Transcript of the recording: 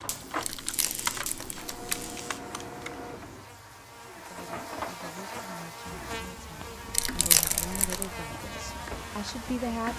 I should be the hat